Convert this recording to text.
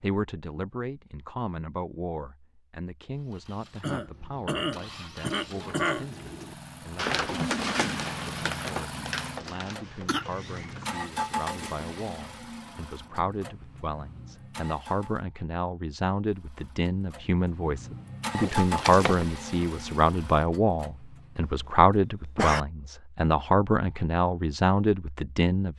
They were to deliberate in common about war, and the king was not to have the power of life and death over his kinsmen, unless the land between the harbor and the sea was surrounded by a wall, and was crowded with dwellings, and the harbor and canal resounded with the din of human voices. Between the harbor and the sea was surrounded by a wall, and was crowded with dwellings, and the harbor and canal resounded with the din of